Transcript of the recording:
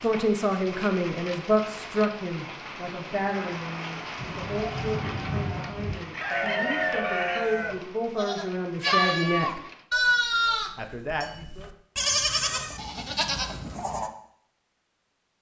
Thornton saw him coming, and his buck struck him like a battering ram, with the whole force of the herd behind him. He reached up and closed with both arms around the shaggy neck. After that, he